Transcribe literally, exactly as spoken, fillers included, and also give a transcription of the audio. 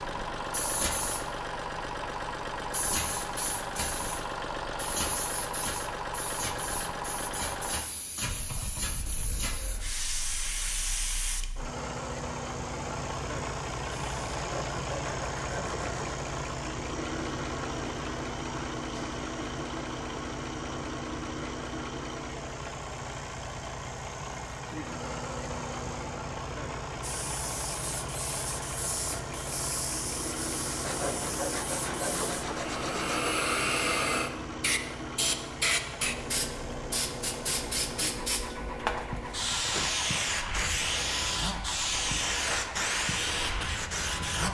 (no speech)